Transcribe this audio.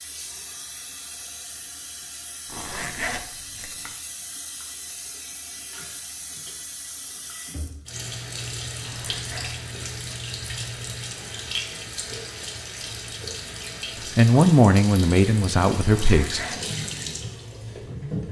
And one morning when the maiden was out with her pigs,